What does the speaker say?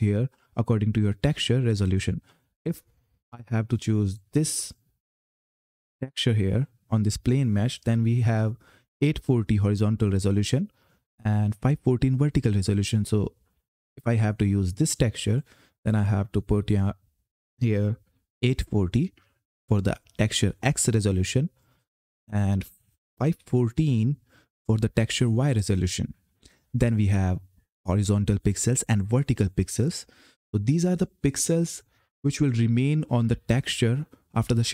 here according to your texture resolution. If I have to choose this texture here on this plane mesh, then we have 840 horizontal resolution and 514 vertical resolution. So if I have to use this texture, then I have to put here 840 for the texture X resolution and 514 for the texture Y resolution. Then we have horizontal pixels and vertical pixels. So these are the pixels which will remain on the texture after the